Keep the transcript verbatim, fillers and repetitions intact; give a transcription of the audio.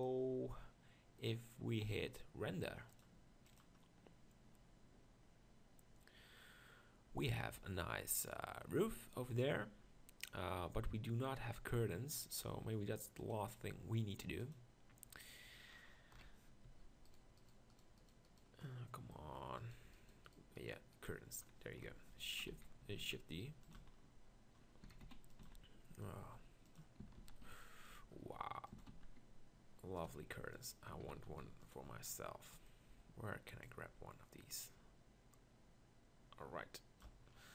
if we hit render, we have a nice uh, roof over there, uh, but we do not have curtains, so maybe that's the last thing we need to do. Uh, come on, yeah, curtains. There you go. Shift, uh, Shift D. Oh. Wow, lovely curtains. I want one for myself. Where can I grab one of these? All right.